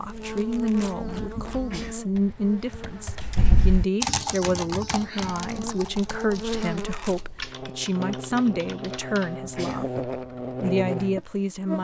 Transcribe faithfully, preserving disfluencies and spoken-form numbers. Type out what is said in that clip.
treating the gnome with coldness and indifference. Indeed, there was a look in her eyes which encouraged him to hope that she might some day return his love, and the idea pleased him